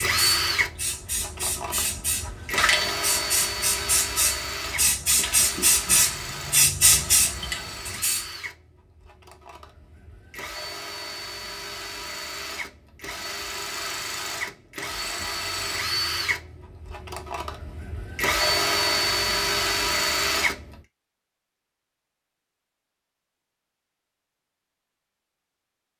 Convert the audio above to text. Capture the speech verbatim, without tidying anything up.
(no speech)